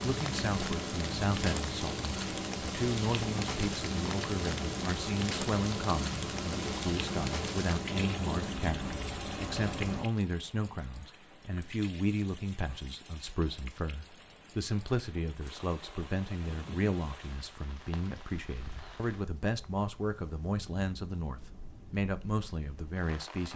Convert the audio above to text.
Looking southward from the south end of Saltmarsh, the two northernmost peaks of the Ochre River are seen swelling calmly into the blue sky without any marked character, excepting only their snow crowns and a few weedy-looking patches of spruce and fir, the simplicity of their slopes preventing their real loftiness from being appreciated. Covered with the best moss work of the moist lands of the north, made up mostly of the various species